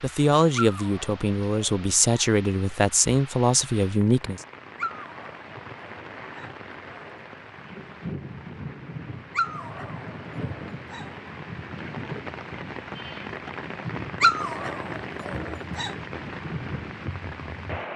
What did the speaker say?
The theology of the utopian rulers will be saturated with that same philosophy of uniqueness.